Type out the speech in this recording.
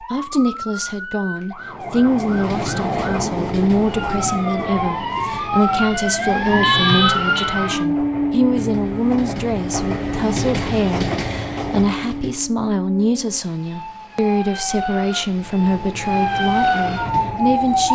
After Nicholas had gone, things in the Rostov household were more depressing than ever, and the countess fell ill from mental agitation. He was in a woman's dress with tousled hair and a happy smile new to Sónya. The period of separation from her betrothed lightly, and even she